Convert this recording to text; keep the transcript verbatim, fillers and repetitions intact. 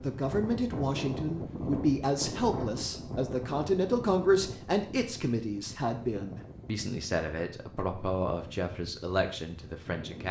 The government at Washington would be as helpless as the Continental Congress and its committees had been. Recently said of it, apropos of Joffre's election to the French Academy.